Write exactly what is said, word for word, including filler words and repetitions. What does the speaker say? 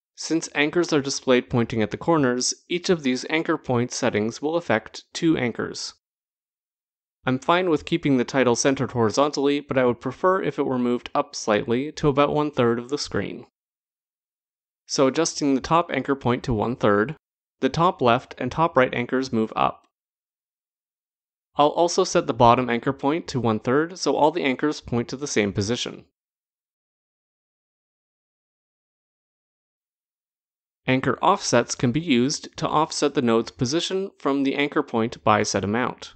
Since anchors are displayed pointing at the corners, each of these anchor point settings will affect two anchors. I'm fine with keeping the title centered horizontally, but I would prefer if it were moved up slightly to about one third of the screen. So adjusting the top anchor point to one third, the top left and top right anchors move up. I'll also set the bottom anchor point to one third so all the anchors point to the same position. Anchor offsets can be used to offset the node's position from the anchor point by set amount.